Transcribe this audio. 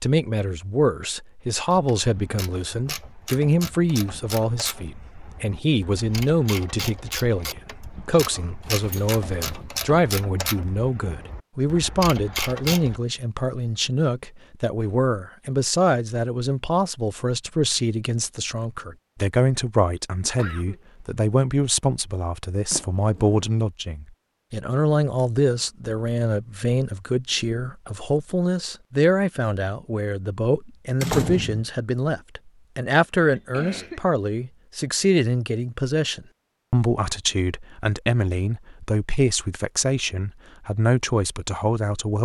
To make matters worse, his hobbles had become loosened, giving him free use of all his feet, and he was in no mood to take the trail again. Coaxing was of no avail. Driving would do no good. We responded, partly in English and partly in Chinook, that we were, and besides that it was impossible for us to proceed against the strong current. They're going to write and tell you that they won't be responsible after this for my board and lodging. And underlying all this, there ran a vein of good cheer, of hopefulness. There I found out where the boat and the provisions had been left, and after an earnest parley, succeeded in getting possession. Humble attitude, and Emmeline, though pierced with vexation, had no choice but to hold out a